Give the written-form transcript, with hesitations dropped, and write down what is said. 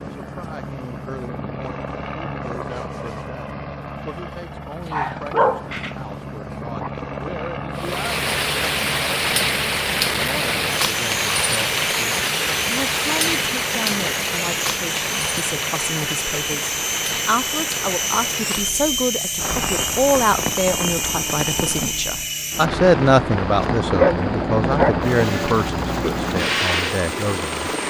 She'll try again early in the morning. He goes out and sits down. So he takes only his precious to the house where Sean is. Where is the island? You will kindly take down note of my dictation, he said, fussing with his papers. Afterwards, I will ask you to be so good as to copy it all out there on your typewriter for signature. I said nothing about this opening because I could hear any person's footsteps on the deck over me.